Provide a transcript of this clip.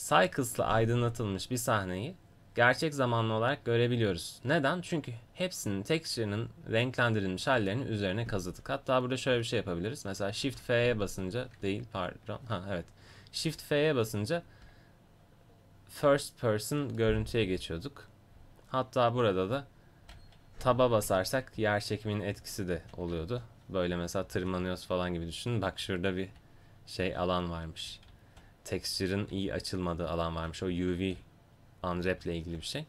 Cycles'la aydınlatılmış bir sahneyi gerçek zamanlı olarak görebiliyoruz. Neden? Çünkü hepsinin texture'ının renklendirilmiş hallerini üzerine kazıdık. Hatta burada şöyle bir şey yapabiliriz. Mesela Shift F'ye basınca değil, pardon. Evet. Shift F'ye basınca first person görüntüye geçiyorduk. Hatta burada da tab'a basarsak yer çekiminin etkisi de oluyordu. Böyle mesela tırmanıyoruz falan gibi düşünün. Bak şurada bir alan varmış. Texture'ın iyi açılmadığı alan varmış. O UV unwrap ile ilgili bir şey.